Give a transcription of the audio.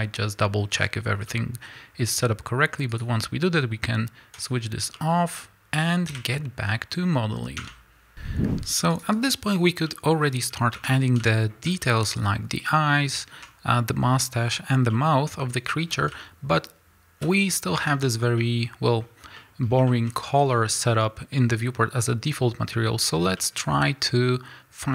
I just double check if everything is set up correctly, but once we do that, we can switch this off and get back to modeling. So at this point, we could already start adding the details like the eyes, the mustache and the mouth of the creature, but we still have this very, well, boring color setup in the viewport as a default material. So let's try to find